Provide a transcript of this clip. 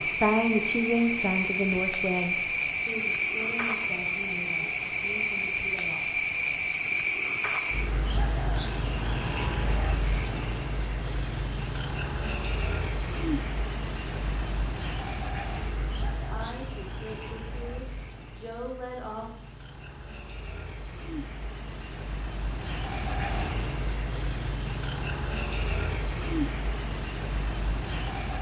following the two winged sons of the north wind. Joe led off.